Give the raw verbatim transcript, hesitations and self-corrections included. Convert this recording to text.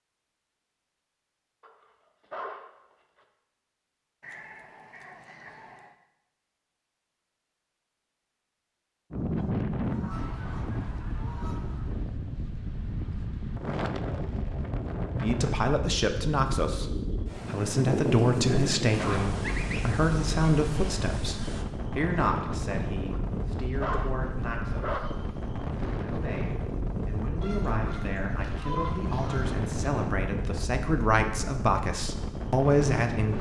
Need to pilot the ship to Naxos. I listened at the door to his stateroom. I heard the sound of footsteps. "Fear not," said he. "Steer toward Naxos." I obeyed, and when we arrived there, I kindled the altars and celebrated the sacred rites of Bacchus. Always at